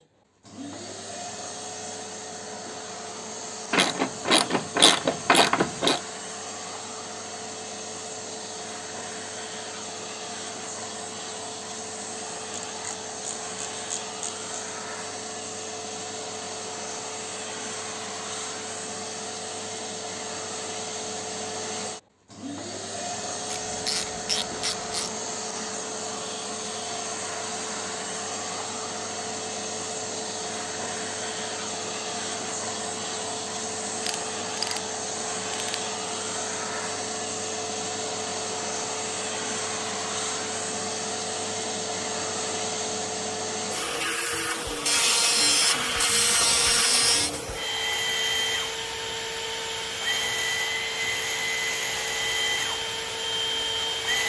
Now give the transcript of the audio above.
(no speech)